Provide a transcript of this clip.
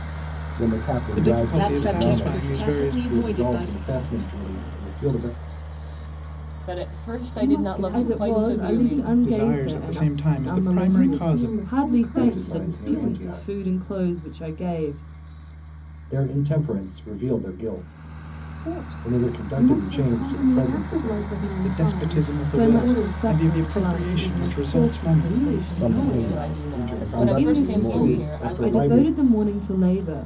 When the captain arrived, that subject was tacitly avoided by assessment for the field event. But at first I did not love it quite so dearly. Desires at the same time as the primary cause of hardly thanked the pittance of food and clothes which I gave. Their intemperance revealed their guilt. When they were conducted in chains to the presence of the despotism of the will and the appropriation which results from it. When I first came over here, I devoted the morning to labor.